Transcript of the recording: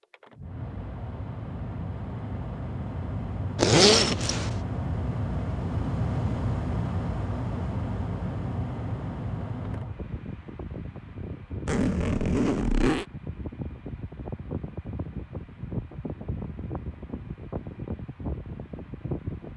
(no speech)